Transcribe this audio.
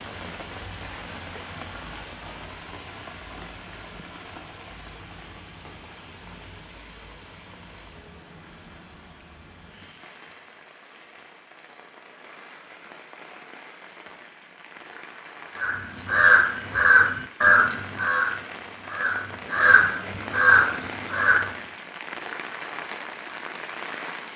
(no speech)